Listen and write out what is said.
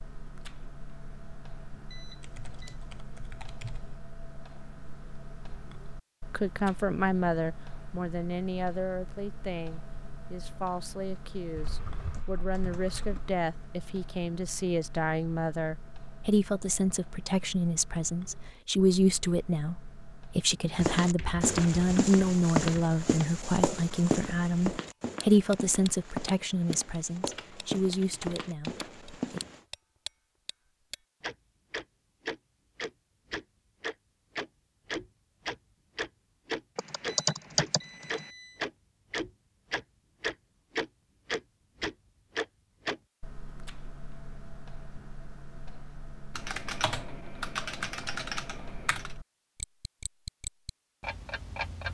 Could comfort my mother more than any other earthly thing. He is falsely accused, would run the risk of death if he came to see his dying mother. Hetty felt a sense of protection in his presence. She was used to it now. If she could have had the past undone, no other love than her quiet liking for Adam. Hetty felt a sense of protection in his presence. She was used to it now.